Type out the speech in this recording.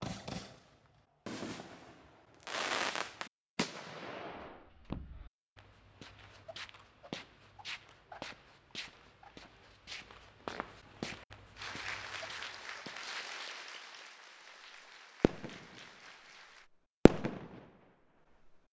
(no speech)